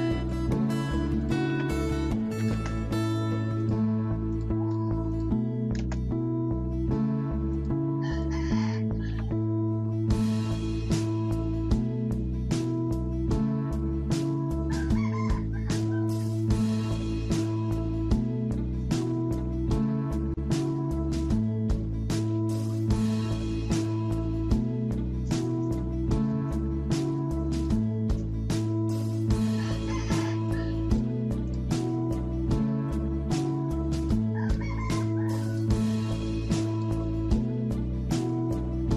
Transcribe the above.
(no speech)